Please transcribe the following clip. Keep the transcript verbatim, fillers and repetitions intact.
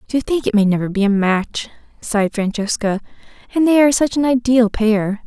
"To think it may never be a match," sighed Francesca, "and they are such an ideal pair."